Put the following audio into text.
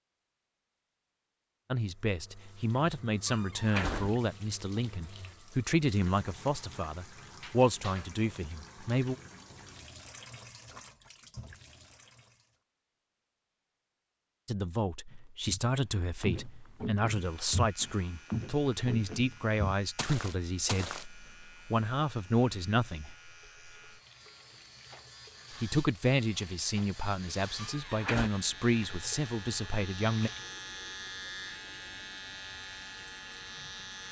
Done his best, he might have made some return for all that Mr. Lincoln, who treated him like a foster father, was trying to do for him. Mabel entered the vault. She started to her feet and uttered a slight scream. The tall attorney's deep grey eyes twinkled as he said, 1/2 of naught is nothing. He took advantage of his senior partner's absences by going on sprees with several dissipated young men.